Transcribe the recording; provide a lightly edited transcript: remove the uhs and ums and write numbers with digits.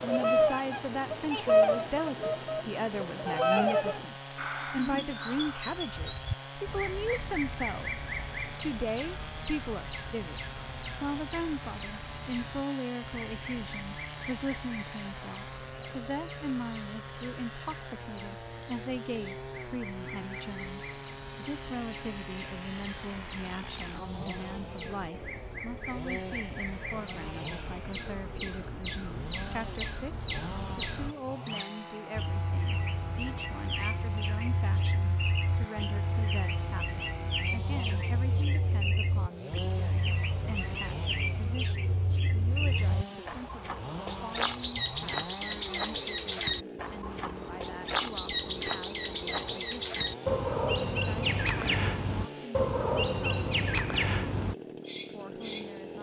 One of the sides of that century was delicate, the other was magnificent, and by the green cabbages people amused themselves. Today people are serious, while the grandfather, in full lyrical effusion, was listening to himself. Cosette and Marius grew intoxicated as they gazed freely at each other. This relativity of the mental reaction on the demands of life must always be in the foreground of the psychotherapeutic regime. Chapter 6. The two old men do everything, each one after his own fashion, to render Cosette happy. Again, everything depends upon the experience and tact of the physician, who eulogize the principle of following past harmful errors, and meaning by that too often has the least resistance. The desired treatment is often the only help for the diseased, for whom there is